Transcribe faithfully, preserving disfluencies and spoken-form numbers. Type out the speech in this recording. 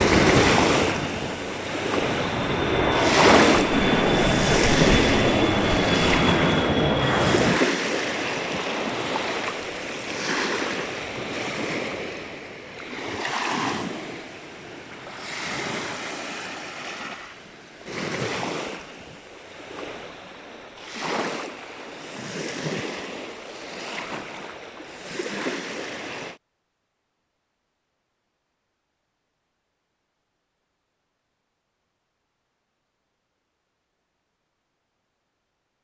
(no speech)